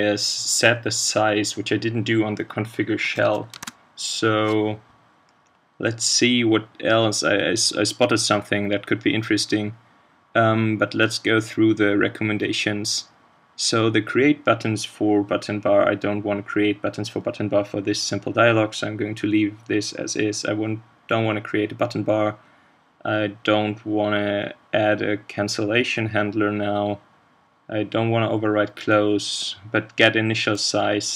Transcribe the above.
set the size, which I didn't do on the configure shell. So let's see what else. I spotted something that could be interesting, but let's go through the recommendations. So the create buttons for button bar, I don't want to create buttons for button bar for this simple dialog, so I'm going to leave this as is. I don't want to create a button bar. I don't want to add a cancellation handler now. I don't want to override close, but get initial size